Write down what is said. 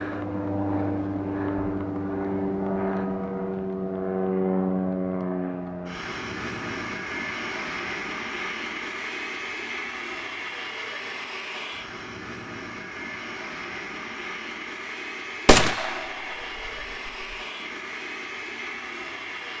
(no speech)